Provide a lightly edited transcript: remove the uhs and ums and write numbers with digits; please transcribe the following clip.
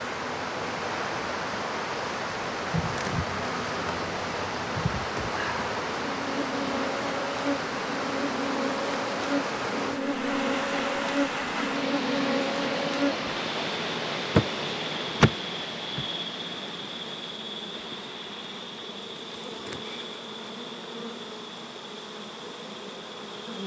(no speech)